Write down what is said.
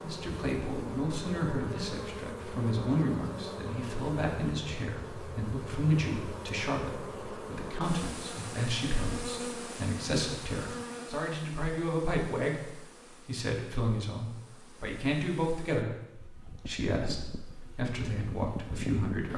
Mr. Claypole no sooner heard this extract from his own remarks than he fell back in his chair and looked from the Jew to Charlotte with a countenance of ashy paleness and excessive terror. "Sorry to deprive you of a pipe, Wegg," he said, filling his own, "but you can't do both together," she asked, after they had walked a few hundred yards.